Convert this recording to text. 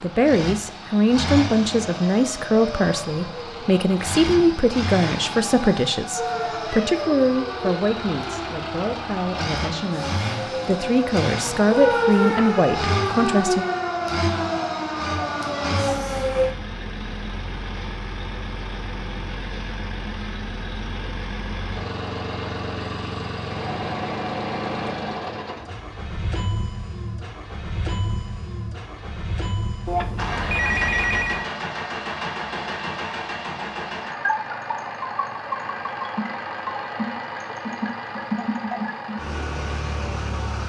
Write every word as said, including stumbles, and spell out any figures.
The berries, arranged on bunches of nice curled parsley, make an exceedingly pretty garnish for supper dishes, particularly for white meats like boiled fowl and a bechamel. The three colors, scarlet, green, and white, contrasted.